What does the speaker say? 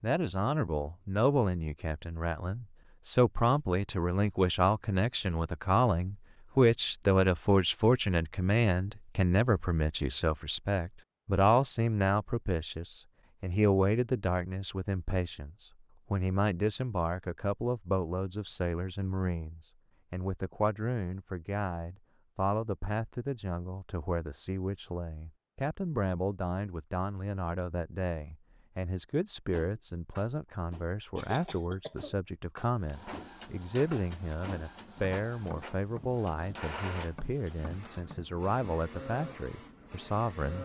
That is honorable, noble in you, Captain Rattlin, so promptly to relinquish all connection with a calling, which, though it affords fortune and command, can never permit you self-respect. But all seemed now propitious, and he awaited the darkness with impatience, when he might disembark a couple of boatloads of sailors and marines, and with the quadroon for guide, follow the path through the jungle to where the Sea Witch lay. Captain Bramble dined with Don Leonardo that day, and his good spirits and pleasant converse were afterwards the subject of comment, exhibiting him in a fair, more favorable light than he had appeared in since his arrival at the factory. For Sovereign,